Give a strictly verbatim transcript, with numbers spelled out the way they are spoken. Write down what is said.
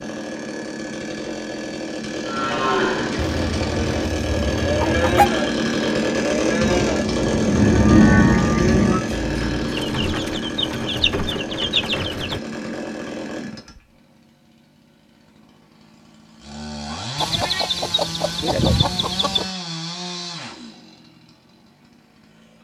Mira.